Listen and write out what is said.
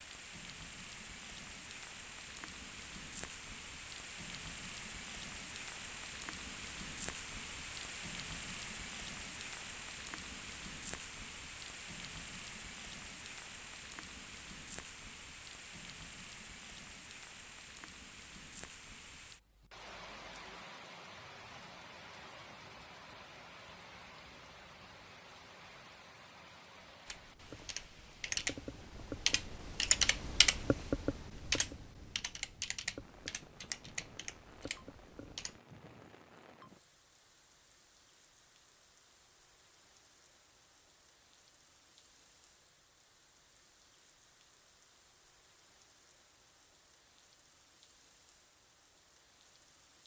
(no speech)